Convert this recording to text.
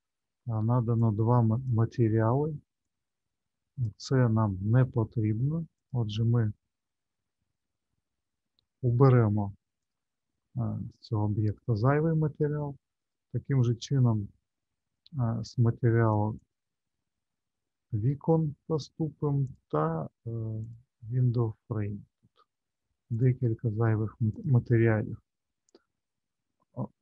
Надано два матеріали. Це нам не потрібно. Отже, ми уберемо з цього об'єкта зайвий матеріал. Таким же чином з матеріалу вікон поступимо та window frame. Тут декілька зайвих матеріалів.